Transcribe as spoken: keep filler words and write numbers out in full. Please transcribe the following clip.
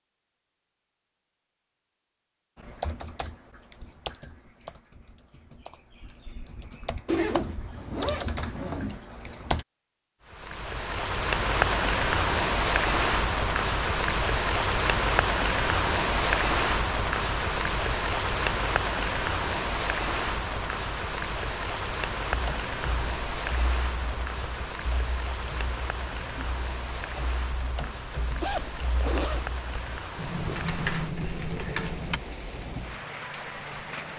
(no speech)